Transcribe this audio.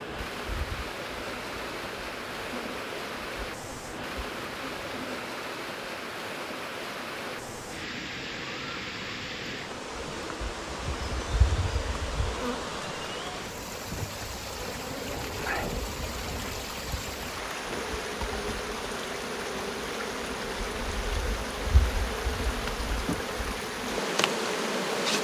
(no speech)